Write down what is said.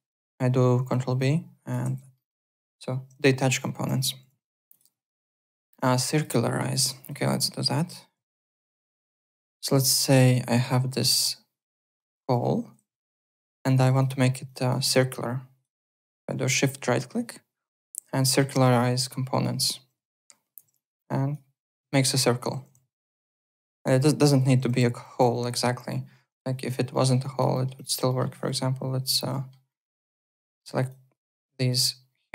I do Control B, and so they touch components. Circularize. Okay, let's do that. So let's say I have this hole, and I want to make it circular. I do Shift right click and circularize components, and makes a circle. And it doesn't need to be a hole exactly. Like if it wasn't a hole, it would still work. For example, let's select these